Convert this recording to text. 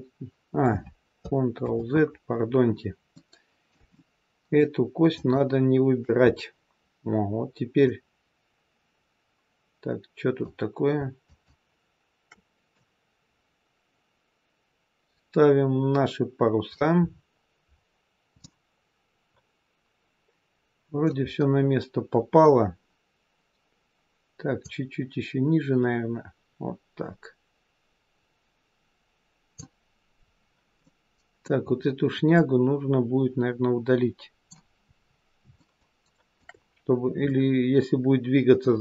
Ctrl-Z, пардоньте. Эту кость надо не выбирать. Вот теперь. Так, что тут такое? Ставим наши паруса. Вроде все на место попало. Так, чуть-чуть еще ниже, наверное. Вот так. Так, вот эту шнягу нужно будет, наверное, удалить. Чтобы, или если будет двигаться